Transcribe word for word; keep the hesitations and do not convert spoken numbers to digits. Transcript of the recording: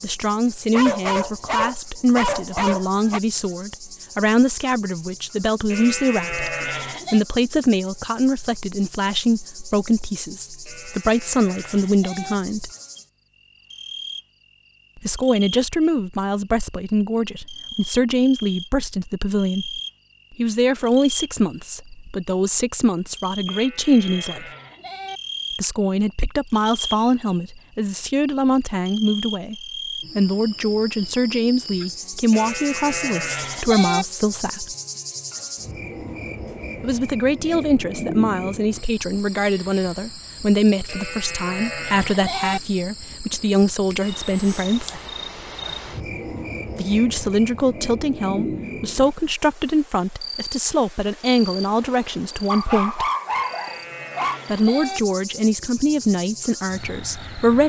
The strong, sinewy hands were clasped and rested upon the long, heavy sword, around the scabbard of which the belt was loosely wrapped, and the plates of mail caught and reflected in flashing, broken pieces, the bright sunlight from the window behind. Gascoyne had just removed Myles's breastplate and gorget when Sir James Lee burst into the pavilion. He was there for only six months, but those six months wrought a great change in his life. Gascoyne had picked up Myles's fallen helmet as the Sieur de la Montaigne moved away, and Lord George and Sir James Lee came walking across the lists to where Myles still sat. It was with a great deal of interest that Myles and his patron regarded one another when they met for the first time after that half year which the young soldier had spent in France. The huge cylindrical tilting helm was so constructed in front as to slope at an angle in all directions to one point, that Lord George and his company of knights and archers were ready